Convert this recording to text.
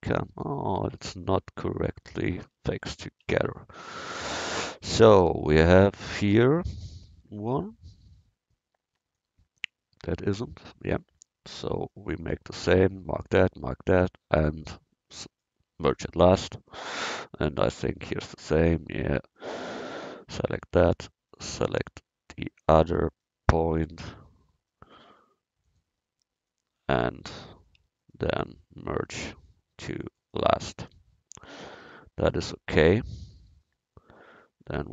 webcam. Oh, it's not correctly fixed together. So we have here one. That isn't, yeah. So we make the same, mark that, and merge it last. And I think here's the same, yeah. Select that, select the other point, and then merge to last. That is okay. Then